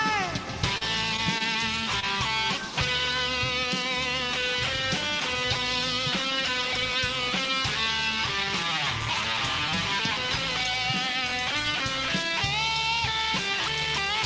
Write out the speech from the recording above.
(no speech)